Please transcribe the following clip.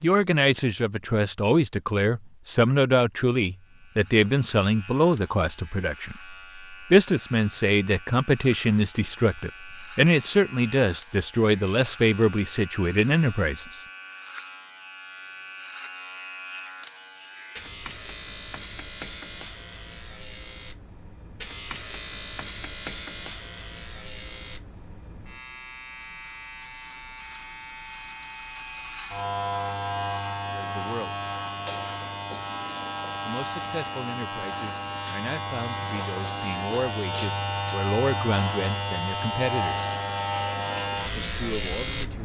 The organisers of a trust always declare, some no doubt truly, that they have been selling below the cost of production. Businessmen say that competition is destructive, and it certainly does destroy the less favorably situated enterprises. Most successful enterprises are not found to be those paying lower wages or lower ground rent than their competitors. It's true of all the material